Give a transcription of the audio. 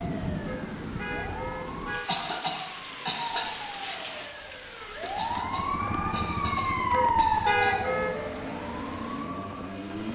(no speech)